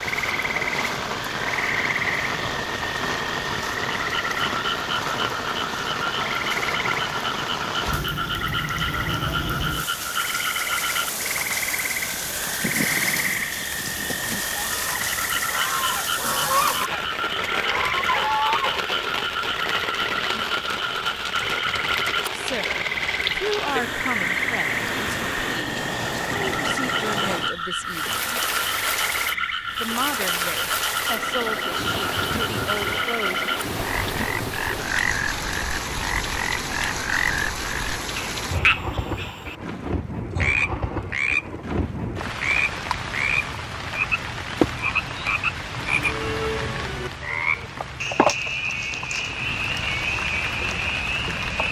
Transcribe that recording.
The modern race has sold the sheep pretty old clothes.